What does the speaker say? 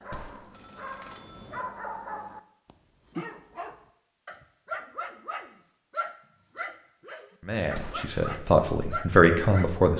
"Man," she said, thoughtfully, and very calm before the